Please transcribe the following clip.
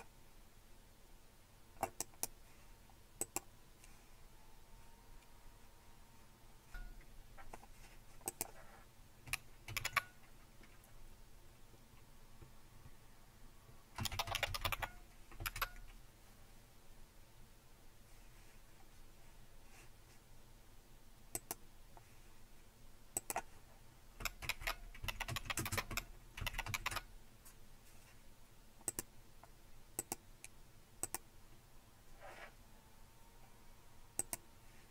(no speech)